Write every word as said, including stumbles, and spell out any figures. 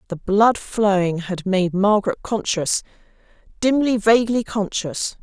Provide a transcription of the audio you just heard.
The blood flowing had made Margaret conscious, dimly, vaguely conscious,